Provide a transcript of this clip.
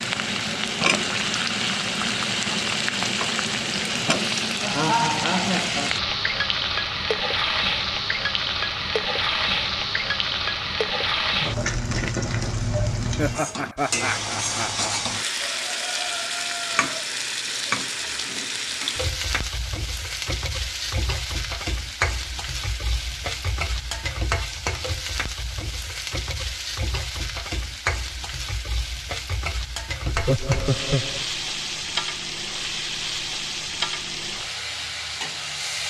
(no speech)